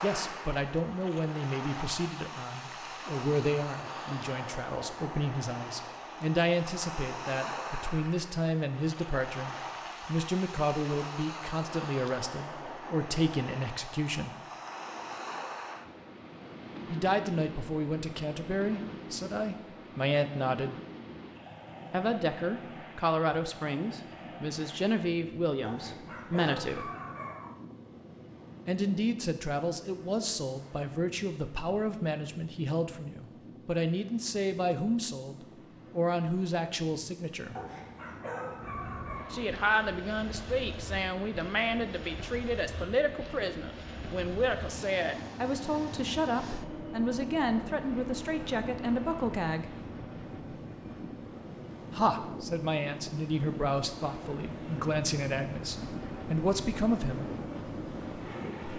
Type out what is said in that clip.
Yes, but I don't know when they may be proceeded on, or where they are, rejoined Traddles, opening his eyes, and I anticipate that, between this time and his departure, Mr. Micawber will be constantly arrested, or taken in execution. He died the night before we went to Canterbury, said I. My aunt nodded. Eva Decker, Colorado Springs, Mrs. Genevieve Williams, Manitou. And indeed, said Traddles, it was sold by virtue of the power of management he held from you. But I needn't say by whom sold, or on whose actual signature. She had hardly begun to speak, saying we demanded to be treated as political prisoners, when Whitaker said, I was told to shut up, and was again threatened with a straitjacket and a buckle gag. Ha, said my aunt, knitting her brows thoughtfully and glancing at Agnes. And what's become of him?